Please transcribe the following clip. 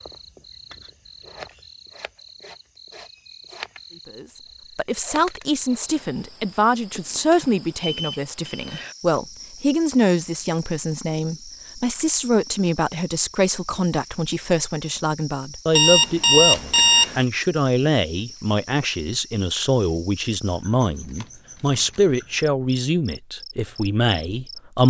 But if Southeastern stiffened, advantage should certainly be taken of their stiffening. Well, Higgins knows this young person's name. My sister wrote to me about her disgraceful conduct when she first went to Schlangenbad. I loved it well, and should I lay my ashes in a soil which is not mine, my spirit shall resume it, if we may,